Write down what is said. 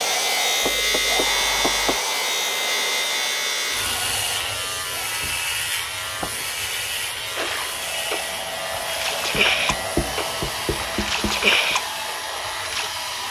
(no speech)